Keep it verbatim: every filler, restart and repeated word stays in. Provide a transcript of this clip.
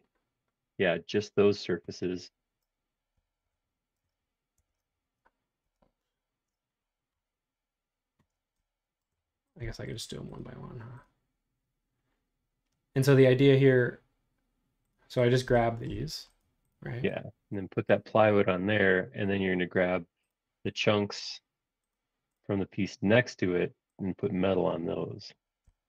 Yeah, just those surfaces. I guess I could just do them one by one, huh? And so the idea here, so I just grab these, right? Yeah, and then put that plywood on there, and then you're gonna grab the chunks from the piece next to it and put metal on those.